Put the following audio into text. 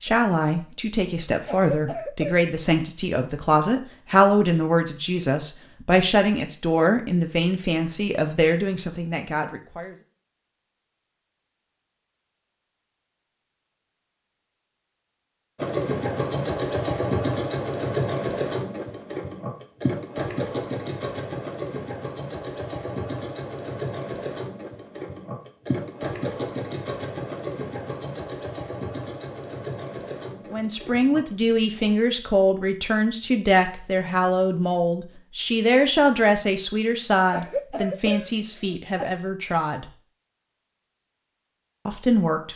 Shall I, to take a step farther, degrade the sanctity of the closet, hallowed in the words of Jesus, by shutting its door in the vain fancy of their doing something that God requires? When spring with dewy fingers cold returns to deck their hallowed mold, she there shall dress a sweeter sod than fancy's feet have ever trod. Often worked